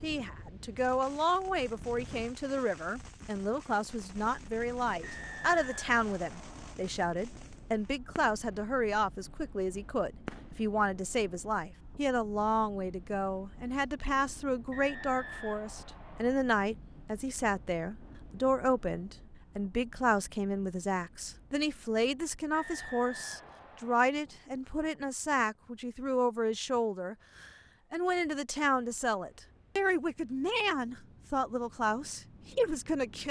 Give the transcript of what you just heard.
He had to go a long way before he came to the river, and Little Klaus was not very light. "Out of the town with him," they shouted, and Big Klaus had to hurry off as quickly as he could if he wanted to save his life. He had a long way to go and had to pass through a great dark forest. And in the night, as he sat there, the door opened and Big Klaus came in with his axe. Then he flayed the skin off his horse, dried it, and put it in a sack which he threw over his shoulder and went into the town to sell it. "Very wicked man," thought Little Klaus. "He was going to kill